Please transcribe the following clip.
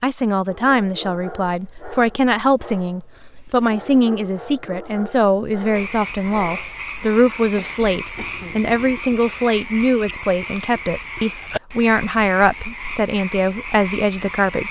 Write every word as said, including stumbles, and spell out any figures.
"I sing all the time," the shell replied, "for I cannot help singing. But my singing is a secret, and so is very soft and low." The roof was of slate, and every single slate knew its place and kept it. "We aren't higher up," said Anthea, as the edge of the carpet